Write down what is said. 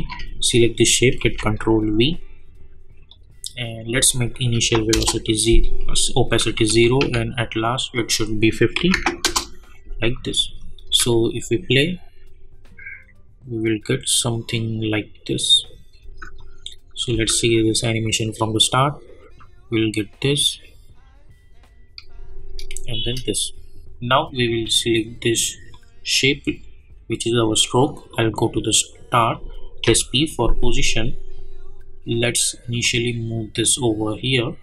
select the shape, hit Ctrl V, and let's make initial velocity 0, opacity 0, and at last it should be 50, like this. So if we play, we will get something like this. So let's see this animation from the start. We'll get this and then this. Now we will select this shape, which is our stroke. I'll go to the start, press P for position. Let's initially move this over here.